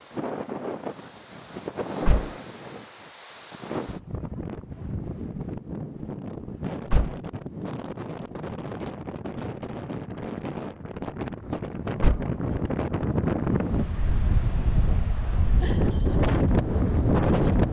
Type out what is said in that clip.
(no speech)